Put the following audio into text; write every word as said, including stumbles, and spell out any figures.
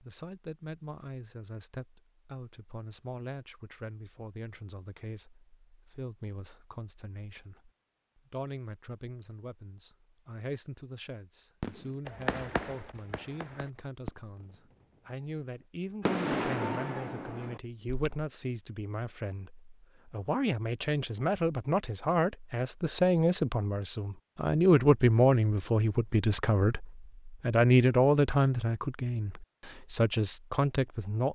The sight that met my eyes as I stepped out upon a small ledge which ran before the entrance of the cave filled me with consternation. Donning my trappings and weapons, I hastened to the sheds and soon had out both my machine and Countess Khan's. I knew that even when you became a member of the community, you would not cease to be my friend. A warrior may change his mettle, but not his heart, as the saying is upon Barsoom. I knew it would be morning before he would be discovered, and I needed all the time that I could gain, such as contact with no